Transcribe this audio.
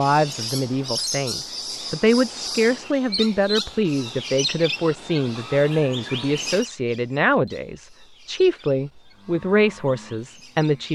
lives of the medieval saints, but they would scarcely have been better pleased if they could have foreseen that their names would be associated nowadays, chiefly with racehorses and the